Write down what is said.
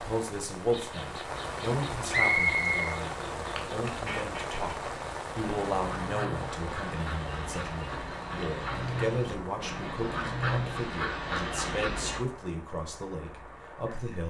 calls this a wolf den. No one can stop him from going in. No one can get him to talk. He will allow no one to accompany him on such a move. Together they watched Mukoki's gaunt figure as it sped swiftly across the lake, up the hill,